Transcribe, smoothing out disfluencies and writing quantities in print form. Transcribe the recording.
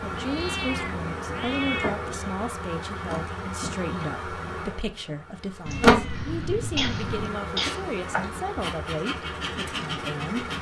In Julie's first words, Eleanor dropped the small spade she held and straightened up, the picture of defiance. You do seem to be getting awfully serious and settled of late, exclaimed Anne.